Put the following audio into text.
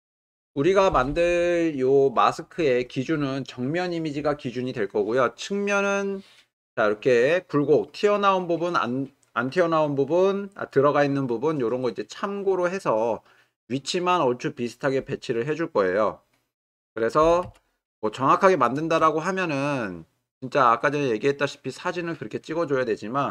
우리가 만들 요 마스크의 기준은 정면 이미지가 기준이 될 거고요. 측면은 자 이렇게 굴곡 튀어나온 부분, 안 튀어나온 부분, 들어가 있는 부분 요런 거 이제 참고로 해서 위치만 얼추 비슷하게 배치를 해줄 거예요. 그래서 뭐 정확하게 만든다라고 하면은 진짜 아까 전에 얘기했다시피 사진을 그렇게 찍어줘야 되지만